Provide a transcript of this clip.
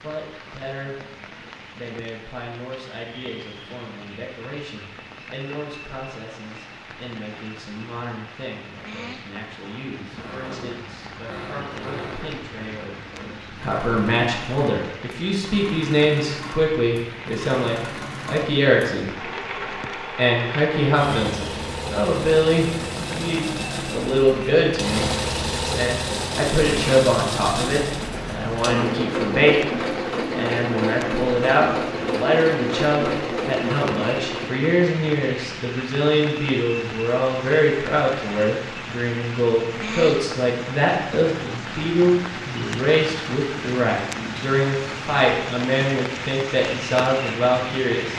But better, they may apply Norse ideas of form and decoration and Norse processes in making some modern thing that they can actually use. For instance, the copper pin tray or copper match holder. If you speak these names quickly, they sound like Heike Eriksson and Heike Hoffman. Oh, Billy, he's a little good to me. And I put a chub on top of it, and I wanted to keep the bait. And when I pulled it out, the lighter and the chub hadn't helped much. For years and years, the Brazilian beetles were all very proud to wear green and gold coats like that of the beetle who raced with the rat. During the fight, a man would think that he saw the Valkyries.